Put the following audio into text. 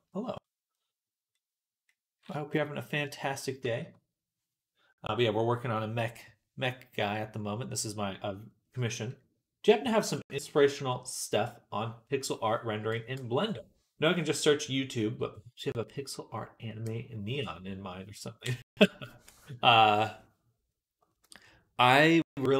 Hello. I hope you're having a fantastic day. But yeah, we're working on a mech guy at the moment. This is my commission. Do you happen to have some inspirational stuff on pixel art rendering in Blender? No, I can just search YouTube, but you have a pixel art anime neon in mind or something. I really